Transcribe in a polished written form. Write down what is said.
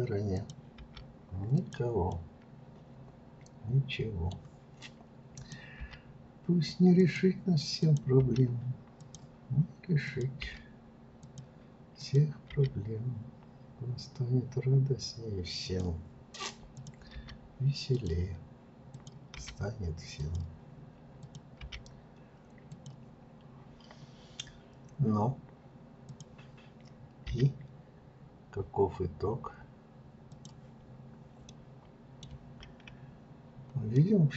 стороне. Никого. Ничего. Пусть не решить нас всем проблем. Не решить всех проблем. Но станет радостнее всем. Веселее станет всем. Но и каков итог? Видим,